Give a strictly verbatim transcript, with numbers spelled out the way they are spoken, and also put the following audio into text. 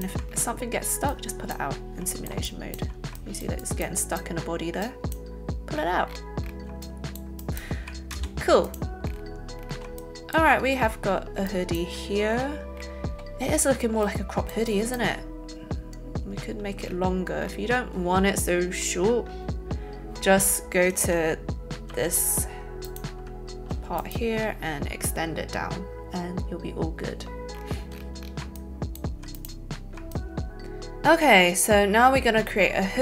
If something gets stuck, just pull it out in simulation mode. You see that it's getting stuck in a body there? Pull it out. Cool. Alright, we have got a hoodie here. It is looking more like a crop hoodie, isn't it? We could make it longer. If you don't want it so short, just go to this part here and extend it down and you'll be all good. Okay, so now we're going to create a hoodie.